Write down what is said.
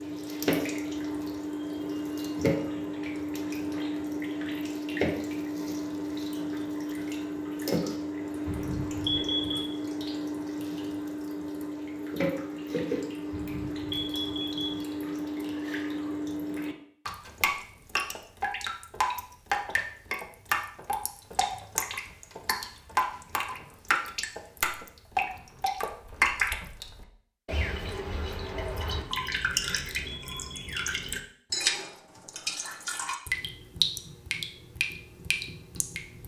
(no speech)